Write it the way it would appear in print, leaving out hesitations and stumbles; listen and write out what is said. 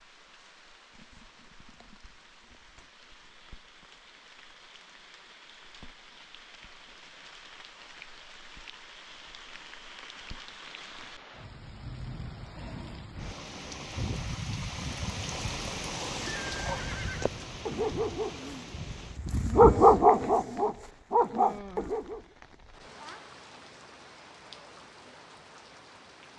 (no speech)